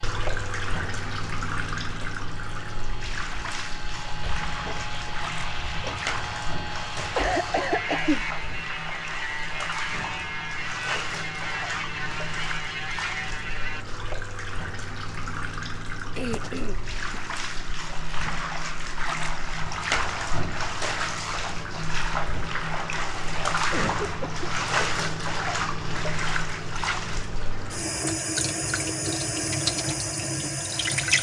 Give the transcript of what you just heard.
(no speech)